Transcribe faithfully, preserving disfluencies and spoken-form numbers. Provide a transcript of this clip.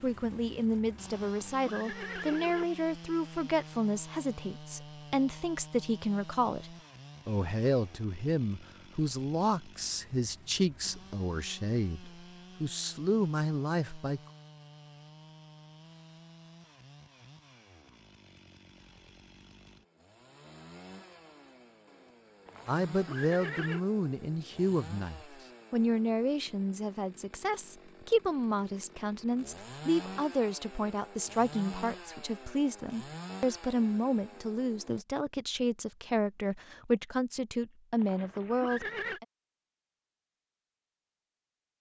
Frequently in the midst of a recital, the narrator through forgetfulness hesitates and thinks that he can recall it. O hail to him whose locks his cheeks o'ershade, who slew my life by I but veiled the moon in hue of night. When your narrations have had success, keep a modest countenance. Leave others to point out the striking parts which have pleased them. There's but a moment to lose those delicate shades of character which constitute a man of the world.